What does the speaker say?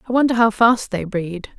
I wonder how fast they breed.